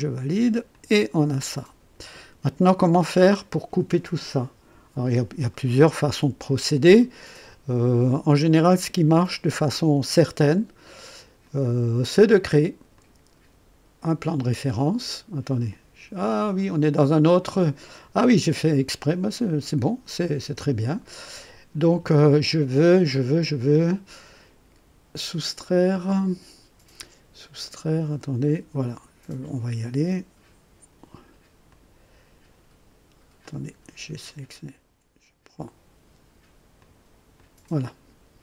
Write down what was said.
Je valide et on a ça. Maintenant, comment faire pour couper tout ça? Alors, il y a plusieurs façons de procéder. En général, ce qui marche de façon certaine, c'est de créer un plan de référence. Attendez. Ah oui, on est dans un autre... Ah oui, j'ai fait exprès. Ben, c'est bon, c'est très bien. Donc, je veux soustraire, attendez, voilà, on va y aller. Attendez, j'ai sélectionné, je prends, voilà.